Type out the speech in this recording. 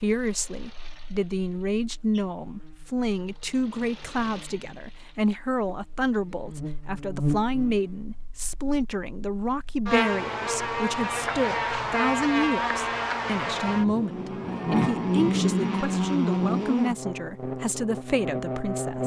Furiously did the enraged gnome fling 2 great clouds together and hurl a thunderbolt after the flying maiden, splintering the rocky barriers which had stood 1,000 years, vanished in a moment, and he anxiously questioned the welcome messenger as to the fate of the princess.